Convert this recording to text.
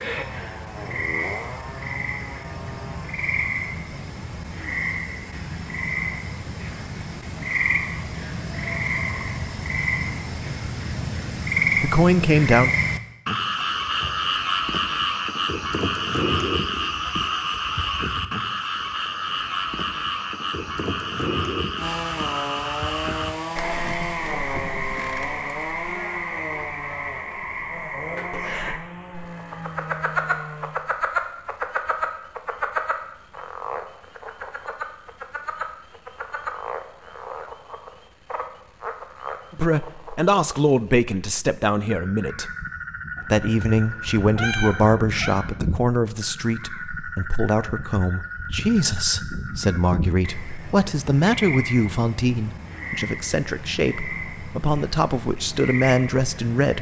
The coin came down. And ask Lord Bacon to step down here a minute. That evening, she went into a barber's shop at the corner of the street and pulled out her comb. "Jesus," said Marguerite, "what is the matter with you, Fantine?" Which of eccentric shape, upon the top of which stood a man dressed in red,